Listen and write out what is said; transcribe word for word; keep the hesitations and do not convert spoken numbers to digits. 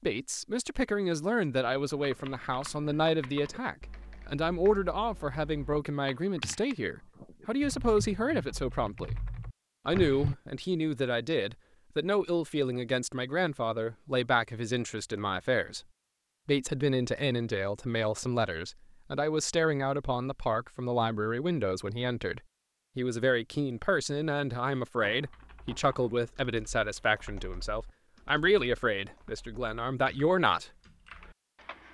Bates, Mister Pickering has learned that I was away from the house on the night of the attack, and I'm ordered off for having broken my agreement to stay here. How do you suppose he heard of it so promptly? I knew, and he knew that I did, that no ill feeling against my grandfather lay back of his interest in my affairs. Bates had been into Annandale to mail some letters, and I was staring out upon the park from the library windows when he entered. He was a very keen person, and I'm afraid, he chuckled with evident satisfaction to himself, I'm really afraid, Mister Glenarm, that you're not.